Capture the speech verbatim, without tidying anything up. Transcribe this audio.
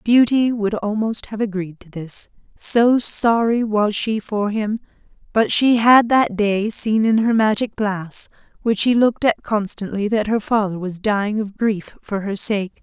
Beauty would almost have agreed to this, so sorry was she for him, but she had that day seen in her magic glass, which she looked at constantly, that her father was dying of grief for her sake,